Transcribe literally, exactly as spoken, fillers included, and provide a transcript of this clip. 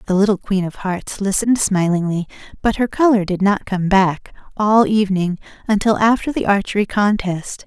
The little Queen of Hearts listened smilingly, but her color did not come back all evening until after the archery contest.